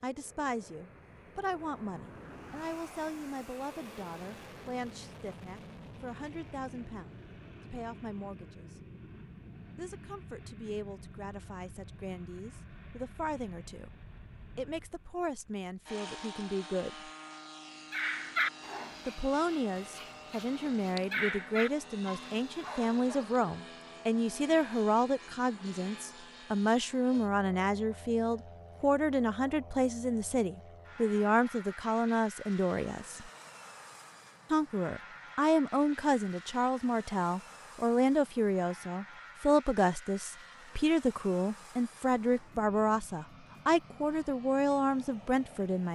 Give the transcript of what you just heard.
I despise you, but I want money, and I will sell you my beloved daughter, Blanche Stiffneck, for 100,000 pounds to pay off my mortgages. It is a comfort to be able to gratify such grandees with a farthing or two. It makes the poorest man feel that he can do good. The Polonias have intermarried with the greatest and most ancient families of Rome, and you see their heraldic cognizance, a mushroom or on an azure field, quartered in 100 places in the city, with the arms of the Colonnas and Dorias. Conqueror, I am own cousin to Charles Martel, Orlando Furioso, Philip Augustus, Peter the Cruel, and Frederick Barbarossa. I quarter the royal arms of Brentford in my